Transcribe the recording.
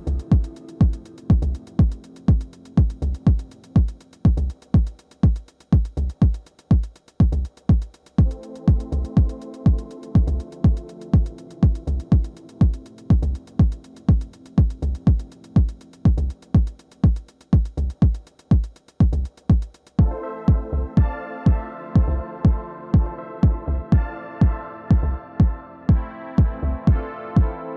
(no speech)